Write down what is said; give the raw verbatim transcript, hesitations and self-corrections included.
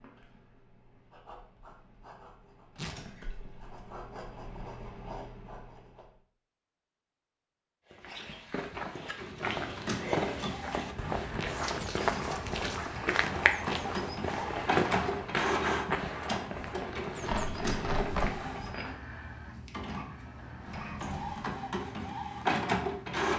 (no speech)